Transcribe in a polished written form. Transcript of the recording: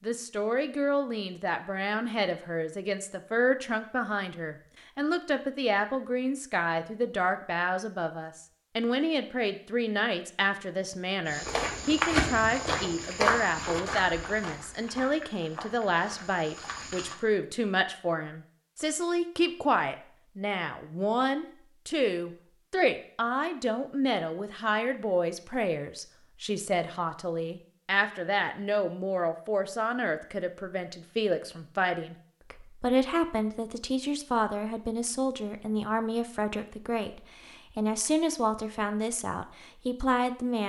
The Story Girl leaned that brown head of hers against the fir trunk behind her and looked up at the apple-green sky through the dark boughs above us. And when he had prayed 3 nights after this manner, he contrived to eat a bitter apple without a grimace until he came to the last bite, which proved too much for him. "Cicely, keep quiet. Now, 1, 2, 3. I don't meddle with hired boys' prayers," she said haughtily. After that, no moral force on earth could have prevented Felix from fighting. But it happened that the teacher's father had been a soldier in the army of Frederick the Great, and as soon as Walter found this out, he plied the man